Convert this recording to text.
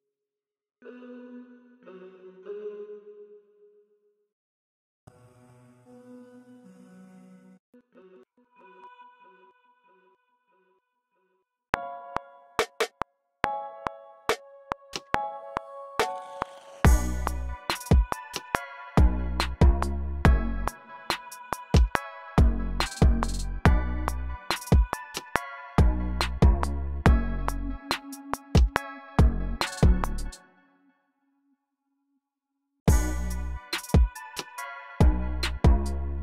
(no speech)